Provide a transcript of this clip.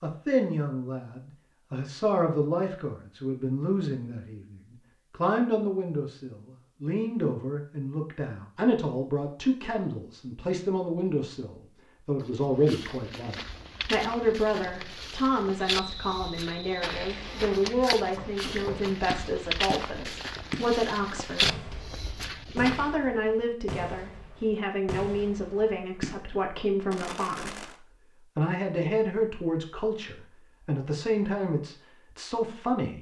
A thin young lad, a hussar of the Lifeguards who had been losing that evening, climbed on the windowsill, leaned over and looked down. Anatole brought 2 candles and placed them on the windowsill, though it was already quite light. My elder brother, Tom as I must call him in my narrative, though the world I think knows him best as Adolphus, was at Oxford. My father and I lived together, he having no means of living except what came from the farm. And I had to head her towards culture, and at the same time it's so funny.